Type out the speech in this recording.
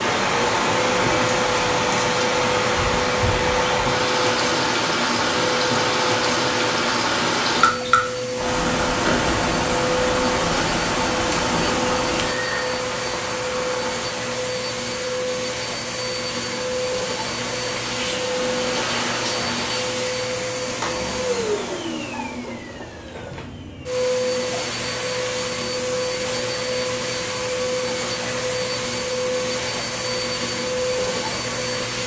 (no speech)